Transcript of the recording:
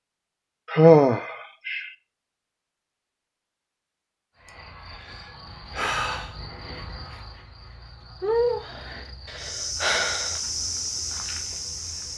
(no speech)